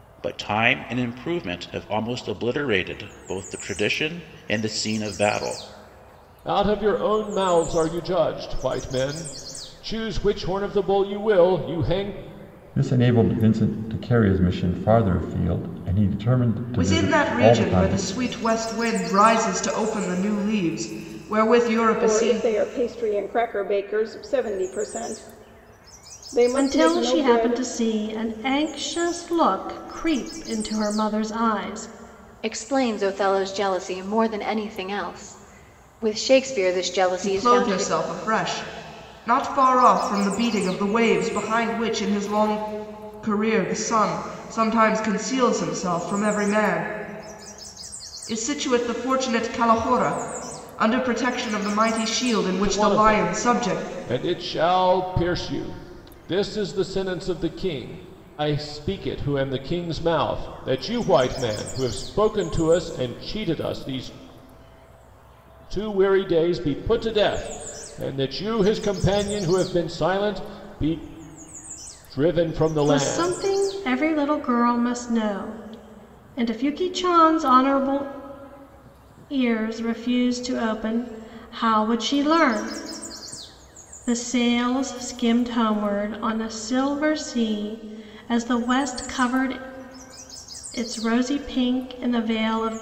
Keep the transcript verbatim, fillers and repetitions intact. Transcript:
but time and improvement have almost obliterated both the tradition and the scene of battle. Out of your own mouths are you judged, white men. Choose which horn of the bull you will, you hang... This enabled Vincent to carry his mission farther afield, and he determined to Within that region where the sweet west wind rises to open the new leaves, wherewith Europe is seen... Or if they are pastry and cracker bakers, seventy percent. They must Until she no happened bread. to see an anxious look creep into her mother's eyes. Explains Othello's jealousy more than anything else. With Shakespeare, this jealousy is found... Clothe yourself afresh. Not far off from the beating of the waves, behind which in his long career the sun sometimes conceals himself from every man, is situate the fortunate Calahorra, under protection of the mighty shield in which the lion subject. And it shall pierce you. This is the sentence of the king. I speak it who am the king's mouth, that you, white man, who have spoken to us and cheated us these two weary days, be put to death, and that you, his companion, who have been silent, be driven from the land. It was something every little girl must know, and if Yuki Chan's honorable ears refused to open, how would she learn? The sails skimmed homeward on a silver sea as the west covered its rosy pink in the veil of